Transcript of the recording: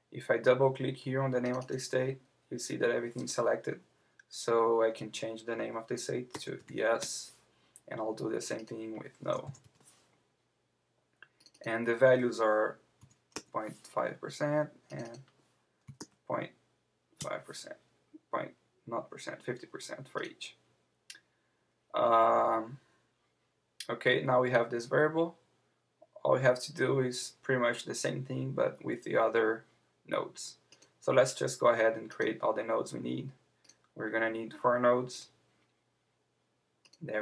If I double click here on the name of the state, you see that everything's selected. So I can change the name of the state to yes, and I'll do the same thing with no. And the values are 0.5% and 0.5%, 50% for each. Okay, now we have this variable. All we have to do is pretty much the same thing, but with the other nodes. So let's just go ahead and create all the nodes we need. We're going to need 4 nodes.